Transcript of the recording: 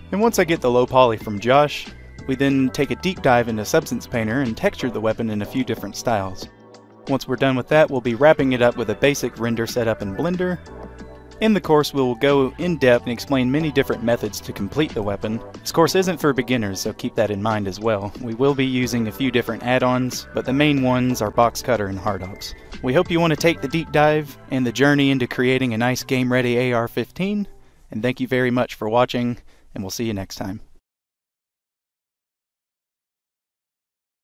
And once I get the low poly from Josh, we then take a deep dive into Substance Painter and texture the weapon in a few different styles. Once we're done with that, we'll be wrapping it up with a basic render setup in Blender. In the course, we'll go in depth and explain many different methods to complete the weapon. This course isn't for beginners, so keep that in mind as well. We will be using a few different add-ons, but the main ones are Box Cutter and Hardops. We hope you want to take the deep dive and the journey into creating a nice game-ready AR-15, and thank you very much for watching, and we'll see you next time.